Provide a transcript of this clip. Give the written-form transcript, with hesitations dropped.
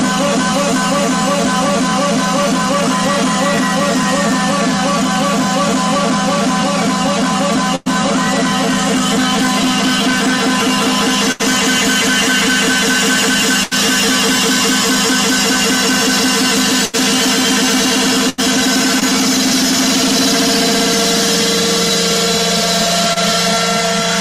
(no speech)